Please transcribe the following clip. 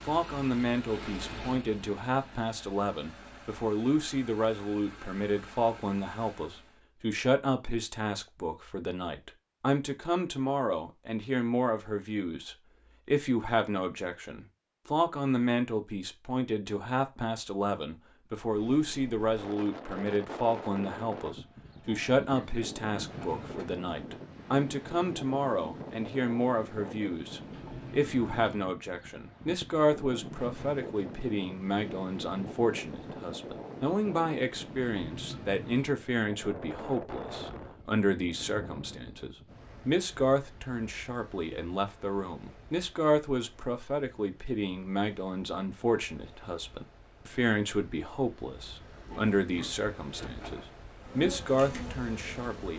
clock on the mantelpiece pointed to 11:30 before Lucy the Resolute permitted Falkland the Helpless to shut up his task-book for the night. "I'm to come tomorrow and hear more of her views, if you have no objection." Clock on the mantelpiece pointed to 11:30 before Lucy the Resolute permitted Falkland the Helpless to shut up his task-book for the night. "I'm to come tomorrow and hear more of her views, if you have no objection." Miss Garth was prophetically pitying Magdalen's unfortunate husband. Knowing by experience that interference would be hopeless under these circumstances, Miss Garth turned sharply and left the room. Miss Garth was prophetically pitying Magdalen's unfortunate husband. Interference would be hopeless under these circumstances. Miss Garth turned sharply